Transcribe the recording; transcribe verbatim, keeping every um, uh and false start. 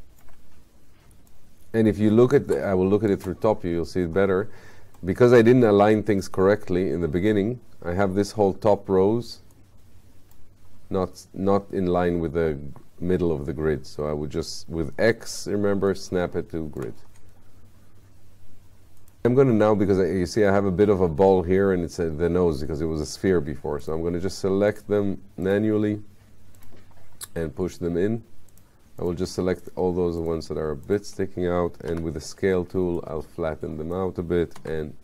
And if you look at, the, I will look at it through top view, you'll see it better. Because I didn't align things correctly in the beginning, I have this whole top rows not, not in line with the middle of the grid. So I would just, with X, remember, snap it to grid. I'm going to now, because I, you see I have a bit of a ball here and it's uh, the nose because it was a sphere before. So I'm going to just select them manually and push them in. I will just select all those ones that are a bit sticking out, and with the scale tool I'll flatten them out a bit and